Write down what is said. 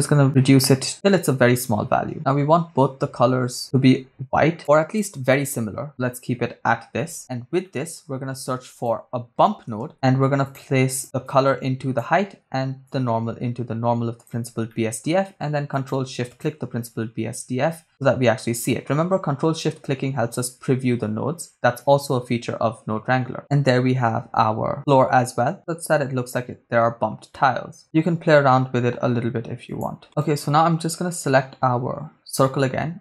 Just going to reduce it till it's a very small value. Now we want both the colors to be white or at least very similar. Let's keep it at this. And with this, we're going to search for a bump node and we're going to place the color into the height and the normal into the normal of the principled BSDF, and then Control-Shift-Click the principled BSDF so that we actually see it. Remember, Control-Shift-Clicking helps us preview the nodes. That's also a feature of Node Wrangler. And there we have our floor as well, such that it looks like there are bumped tiles. You can play around with it a little bit if you want. Okay, so now I'm just going to select our circle again